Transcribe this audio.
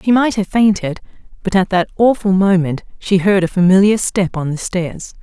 He might have fainted, but at that awful moment she heard a familiar step on the stairs.